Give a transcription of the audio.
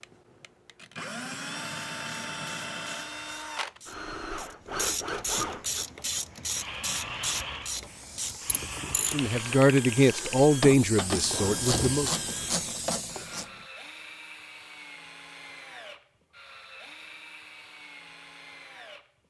And have guarded against all danger of this sort was the most...